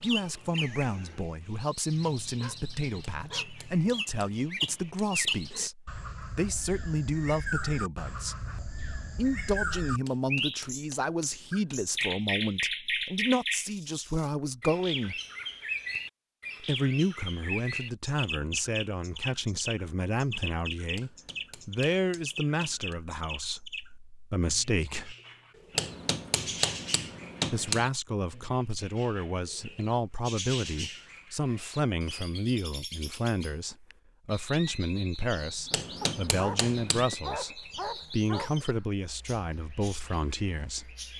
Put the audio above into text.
You ask Farmer Brown's boy who helps him most in his potato patch, and he'll tell you it's the grosbeaks. They certainly do love potato bugs. In dodging him among the trees, I was heedless for a moment, and did not see just where I was going. Every newcomer who entered the tavern said on catching sight of Madame Thénardier, "There is the master of the house." A mistake. This rascal of composite order was, in all probability, some Fleming from Lille in Flanders, a Frenchman in Paris, a Belgian at Brussels, being comfortably astride of both frontiers.